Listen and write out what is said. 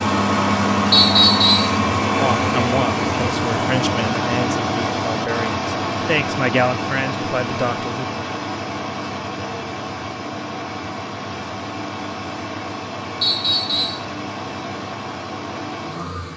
À moi, because we're Frenchmen and some brutal barbarians. Thanks, my gallant friend, replied the doctor.